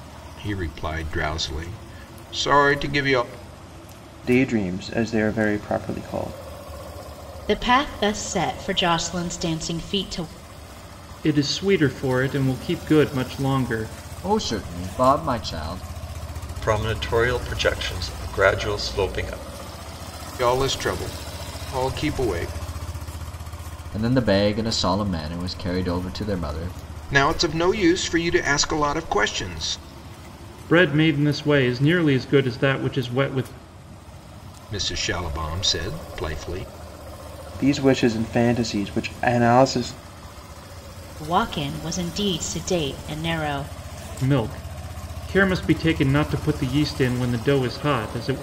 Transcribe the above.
he replied drowsily. "Sorry to give you daydreams, as they are very properly called." The path thus set for Jocelyn's dancing feet to... It is sweeter for it and will keep good much longer. "Oh, certainly, Bob, my child." Promontorial projections of gradual sloping up. "All this trouble. I'll keep awake." And then the bag in a solemn manner was carried over to their mother. "Now it's of no use for you to ask a lot of questions. Bread made in this way is nearly as good as that which is wet with..." Mrs. Schallibaum said, playfully. These wishes and fantasies which analysis... The walk-in was indeed sedate and narrow. "Milk. Care must be taken not to put the yeast in when the dough is hot, as it